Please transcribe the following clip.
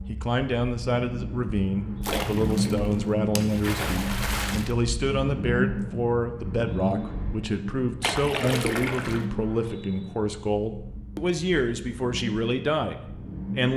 He climbed down the side of the ravine, the little stones rattling under his feet, until he stood on the bared floor of the bedrock, which had proved so unbelievably prolific in coarse gold. It was years before she really died, and